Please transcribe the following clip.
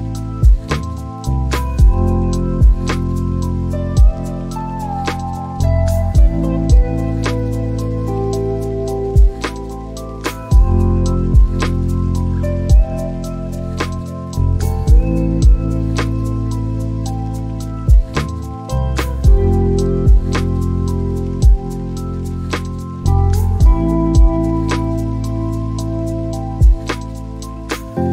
(no speech)